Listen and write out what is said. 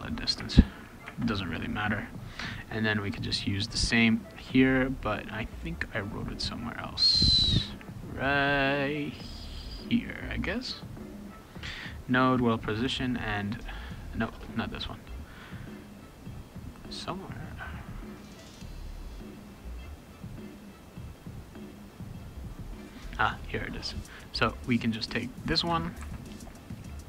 the distance. It doesn't really matter. And then we could just use the same here, but I think I wrote it somewhere else. Right here, I guess. Node will position and no, not this one. Somewhere. Ah, here it is. So we can just take this one